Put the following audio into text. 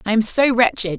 I am so wretched.